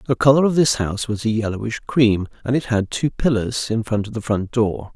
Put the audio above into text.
The colour of this house was a yellowish cream, and it had 2 pillars in front of the front door.